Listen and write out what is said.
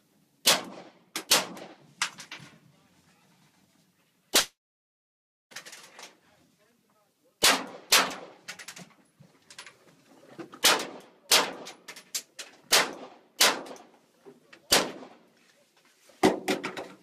(no speech)